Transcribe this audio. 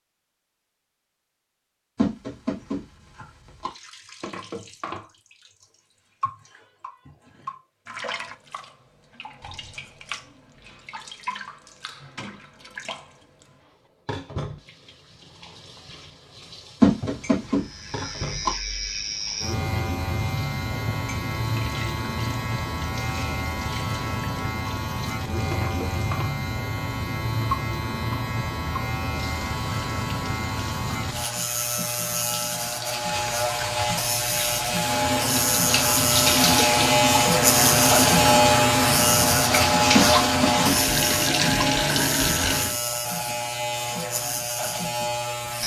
(no speech)